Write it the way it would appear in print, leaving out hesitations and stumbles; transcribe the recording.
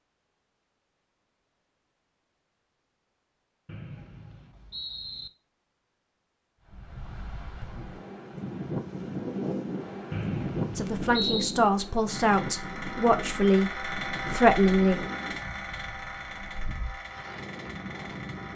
So the flanking stars pulsed out, watchfully, threateningly.